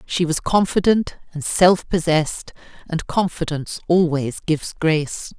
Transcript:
She was confident and self-possessed, and confidence always gives grace.